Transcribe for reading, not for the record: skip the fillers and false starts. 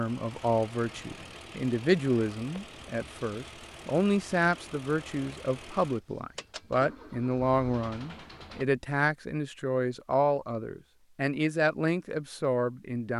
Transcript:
of all virtue. Individualism, at first, only saps the virtues of public life, but in the long run, it attacks and destroys all others, and is at length absorbed in